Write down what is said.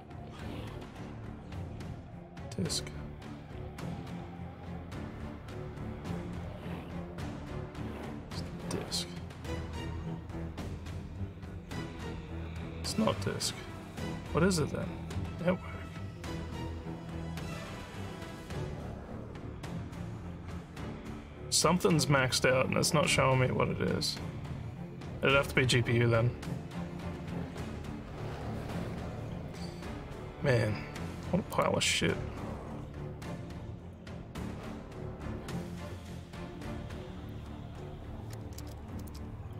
Disc. Disc. It's not disc. What is it then? Network. Something's maxed out and it's not showing me what it is. It'd have to be GPU then. Man, what a pile of shit.